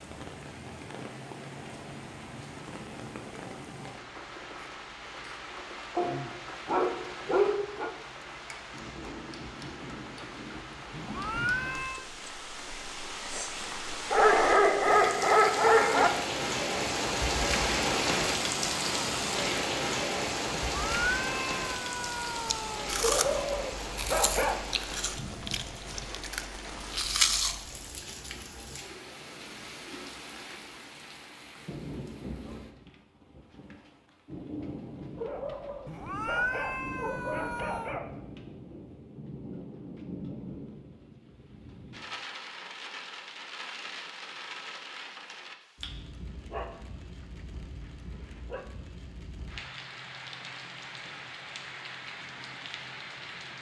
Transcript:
(no speech)